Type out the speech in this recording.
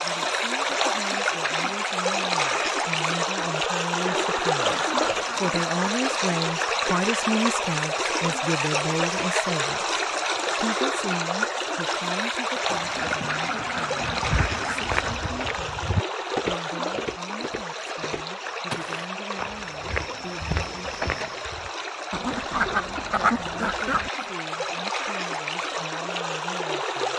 but it seemed that the hands were always running out and never entirely surprised, for they always raised quite as many scalps as did their bold assailants. People seemed to climb to the top of another tower, 6 feet high, and there on the top stone he began to revive the inhabitant tree. Food much longer than